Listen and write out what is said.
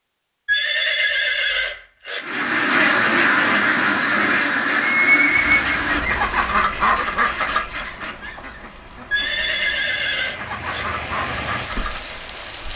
(no speech)